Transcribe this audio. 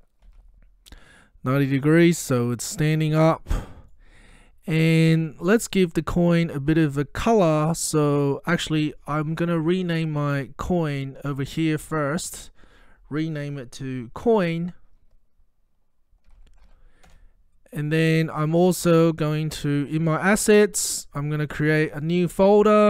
90 degrees, so it's standing up. And let's give the coin a bit of a color. So actually I'm gonna rename my coin over here first, rename it to coin, and then I'm also going to, in my assets, I'm gonna create a new folder.